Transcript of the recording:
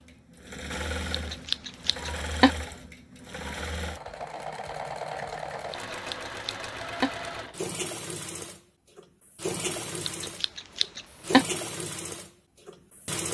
(no speech)